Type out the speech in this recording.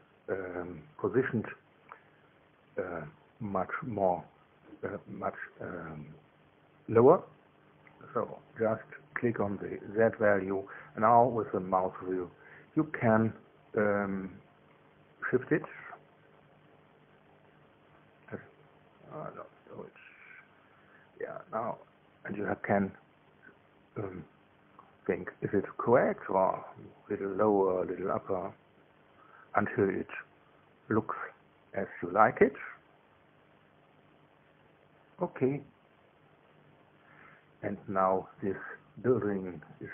positioned much lower. So just click on the Z value. Now with the mouse wheel you can shift it. Now, and you can think, is it correct, or a little lower, a little upper, until it looks as you like it. Okay. And now this building is